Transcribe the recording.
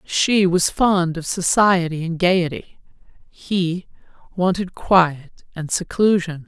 She was fond of society and gaiety. He wanted quiet and seclusion.